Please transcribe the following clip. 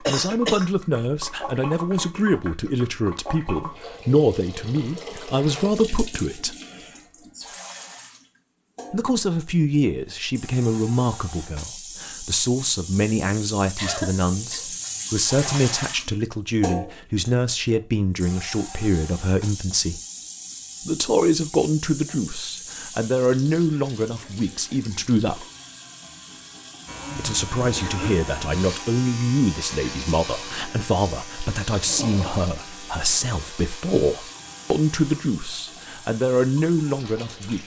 As I'm a bundle of nerves, and I never was agreeable to illiterate people, nor they to me, I was rather put to it. In the course of a few years, she became a remarkable girl, the source of many anxieties to the nuns, who were certainly attached to little Julie, whose nurse she had been during a short period of her infancy. "The Tories have gone to the deuce, and there are no longer enough Whigs even to do that. It will surprise you to hear that I not only knew this lady's mother and father, but that I've seen her herself before. Gone to the deuce, and there are no longer enough Whigs